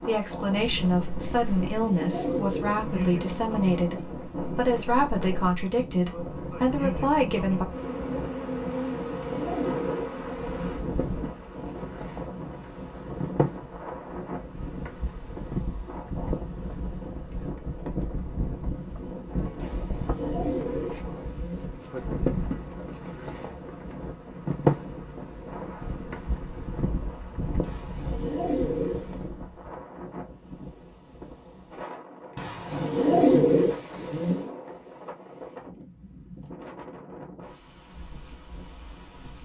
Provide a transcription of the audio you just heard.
The explanation of "sudden illness" was rapidly disseminated, but as rapidly contradicted, and the reply given by